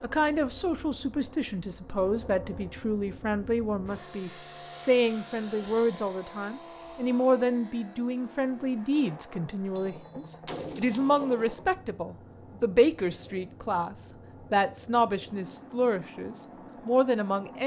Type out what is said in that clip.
a kind of social superstition to suppose that to be truly friendly one must be saying friendly words all the time, any more than be doing friendly deeds continually. It is among the respectable, the Baker Street class, that snobbishness flourishes, more than among